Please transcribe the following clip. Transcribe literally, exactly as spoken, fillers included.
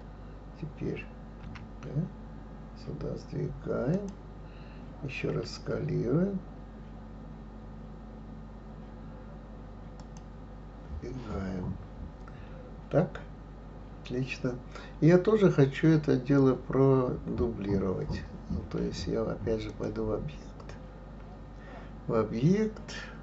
Теперь да, сюда сдвигаем, еще раз скалируем, сдвигаем. Так, отлично. Я тоже хочу это дело продублировать. Ну, то есть я опять же пойду в объект, в объект,